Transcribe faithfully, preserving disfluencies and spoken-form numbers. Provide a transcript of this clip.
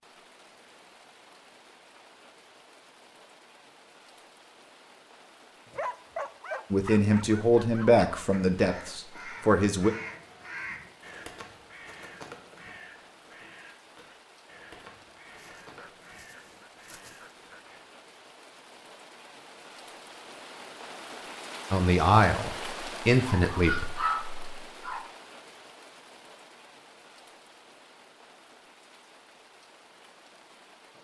within him to hold him back from the depths, for his wi- on the isle, infinitely